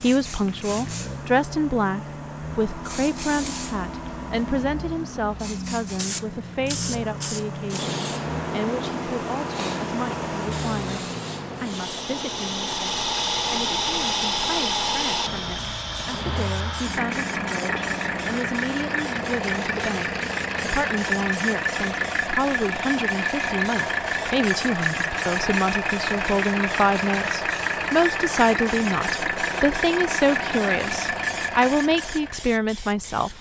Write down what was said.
He was punctual, dressed in black, with crape round his hat, and presented himself at his cousin's with a face made up for the occasion, and which he could alter as might be required. "I must visit him," he said, and exchanged entire French from him. At the door he found his carriage, and was immediately driven to the bank. "Apartments along here are expensive, probably $150 a month, maybe $200, though," said Monte Cristo, folding the 5 notes. "Most decidedly not. The thing is so curious. I will make the experiment myself.